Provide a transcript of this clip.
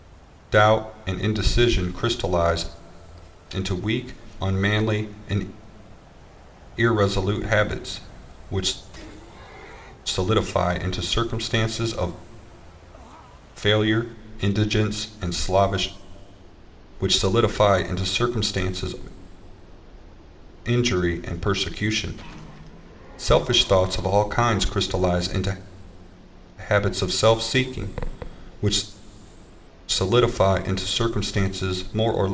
Doubt and indecision crystallize into weak, unmanly, and irresolute habits, which solidify into circumstances of failure, indigence, and slavish, which solidify into circumstances of injury and persecution. Selfish thoughts of all kinds crystallize into habits of self-seeking, which solidify into circumstances more or